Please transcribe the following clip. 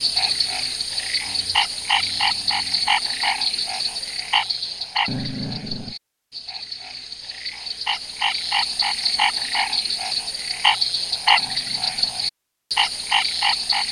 (no speech)